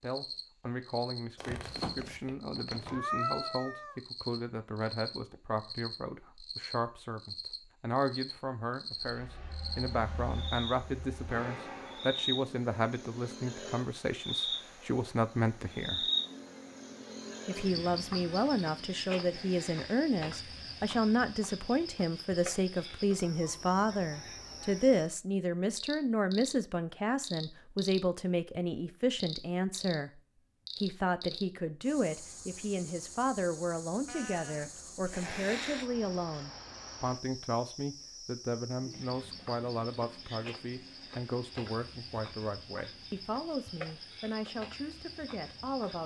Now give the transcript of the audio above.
Tell, when recalling Miss Grape's description of the Bensusan household, he concluded that the redhead was the property of Rhoda, the sharp servant, and argued from her appearance in the background and rapid disappearance that she was in the habit of listening to conversations she was not meant to hear. If he loves me well enough to show that he is in earnest, I shall not disappoint him for the sake of pleasing his father. To this, neither Mr. nor Mrs. Boncassen was able to make any efficient answer. He thought that he could do it if he and his father were alone together, or comparatively alone. Ponting tells me that Debenham knows quite a lot about photography and goes to work in quite the right way. If he follows me, then I shall choose to forget all about